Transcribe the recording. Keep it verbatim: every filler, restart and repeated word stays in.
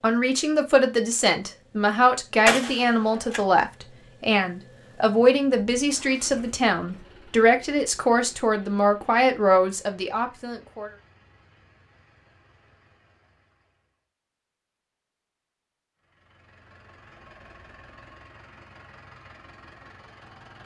On reaching the foot of the descent, the mahout guided the animal to the left, and, avoiding the busy streets of the town, directed its course toward the more quiet roads of the opulent quarter.